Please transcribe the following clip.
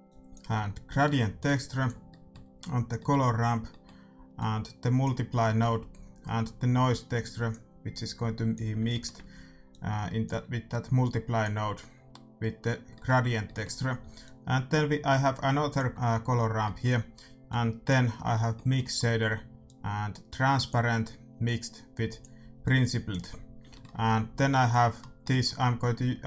and gradient texture and the color ramp and the multiply node and the noise texture, which is going to be mixed with that multiply node with the gradient texture. And then I have another color ramp here, and then I have mix shader and transparent mixed with principled. And then I have this, I'm going to